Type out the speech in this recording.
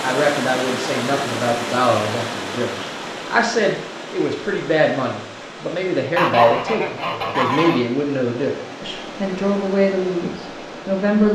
I reckon I wouldn't say nothing about the dollar I got from the river. I said it was pretty bad money, but maybe the hairball would take it, because maybe it wouldn't know the difference. And drove away the lilies. November